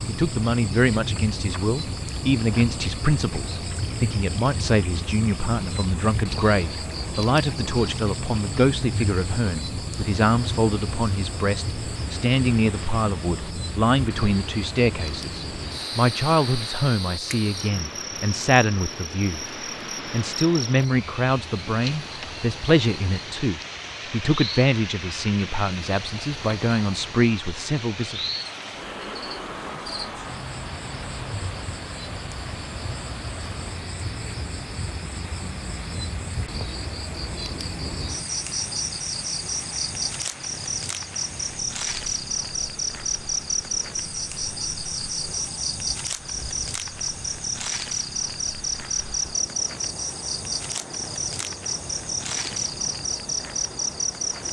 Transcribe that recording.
He took the money very much against his will, even against his principles, thinking it might save his junior partner from the drunkard's grave. The light of the torch fell upon the ghostly figure of Hearn, with his arms folded upon his breast, standing near the pile of wood, lying between the two staircases. My childhood's home I see again, and sadden with the view. And still as memory crowds the brain, there's pleasure in it too. He took advantage of his senior partner's absences by going on sprees with several visitors.